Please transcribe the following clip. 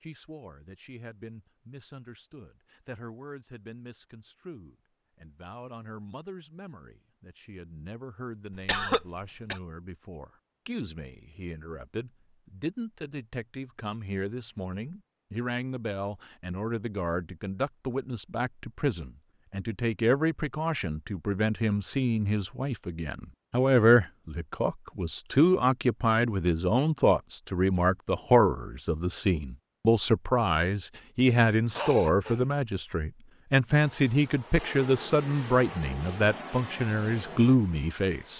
She swore that she had been misunderstood, that her words had been misconstrued, and vowed on her mother's memory that she had never heard the name of Lacheneur before. "Excuse me," he interrupted, "didn't the detective come here this morning?" He rang the bell, and ordered the guard to conduct the witness back to prison, and to take every precaution to prevent him seeing his wife again. However, Lecoq was too occupied with his own thoughts to remark the horrors of the scene. Surprise he had in store for the magistrate, and fancied he could picture the sudden brightening of that functionary's gloomy face.